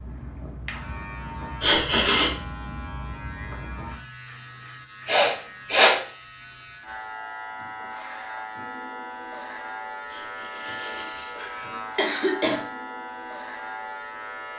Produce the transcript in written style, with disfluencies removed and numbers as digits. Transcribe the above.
(no speech)